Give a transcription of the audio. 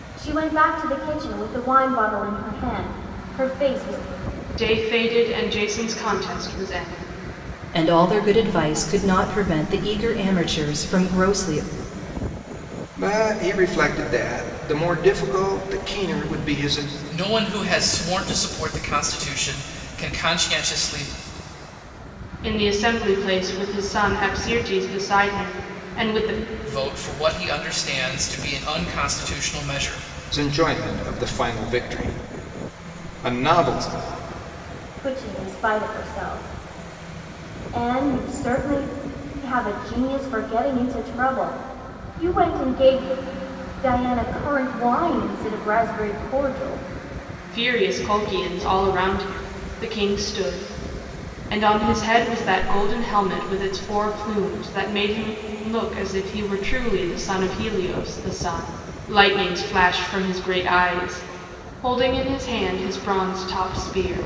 She went back to the kitchen with the wine bottle in her hand. Her face was... Day faded and Jason's contest was ended. And all their good advice could not prevent the eager amateurs from grossly... But he reflected that the more difficult, the keener would be his... No one who has sworn to support the Constitution can conscientiously... In the assembly place with his son Apsyrtus beside him, and with the... Vote for what he understands to be an unconstitutional measure. His enjoyment of the final victory. A novelty. Twitching in spite of herself. And you certainly have a genius for getting into trouble. You went and gave Diana currant wine instead of raspberry cordial. Furious Colchians all around him, the king stood. And on his head was that golden helmet with its 4 plumes that made him look as if he were truly the son of Helios, the sun. Lightnings flashed from his great eyes, holding in his hand his bronze-topped spear.